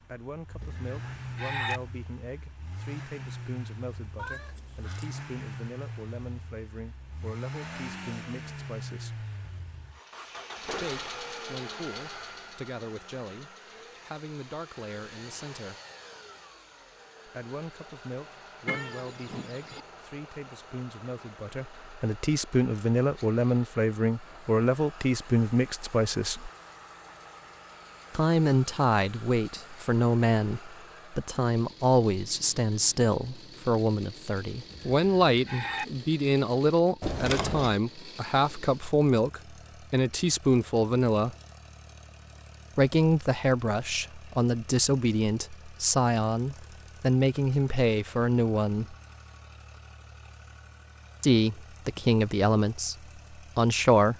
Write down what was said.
Add 1 cup of milk, 1 well-beaten egg, 3 tablespoons of melted butter, and a teaspoon of vanilla or lemon flavoring, or a level teaspoon of mixed spices. Bake, when cool, together with jelly, having the dark layer in the center. Add 1 cup of milk, 1 well-beaten egg, 3 tablespoons of melted butter, and a teaspoon of vanilla or lemon flavoring, or a level teaspoon of mixed spices. Time and tide wait for no man, but time always stands still for a woman of 30. When light, beat in a little at a time a half cupful milk and a teaspoonful vanilla. Breaking the hairbrush on the disobedient scion, then making him pay for a new one. D, the king of the elements. On shore,